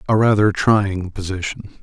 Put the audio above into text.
a rather trying position.